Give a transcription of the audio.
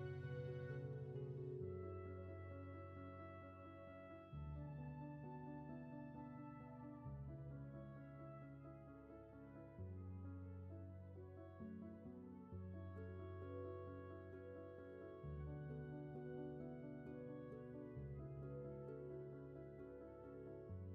(no speech)